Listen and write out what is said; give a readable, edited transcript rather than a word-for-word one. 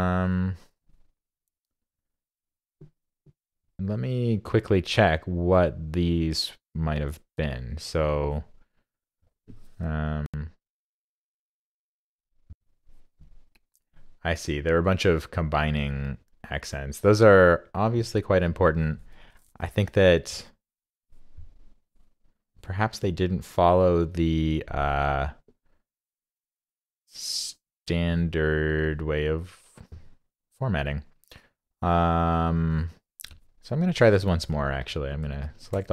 Let me quickly check what these might have been. So, I see. There are a bunch of combining accents. Those are obviously quite important. I think that perhaps they didn't follow the standard way of formatting. So I'm going to try this once more, actually. I'm going to select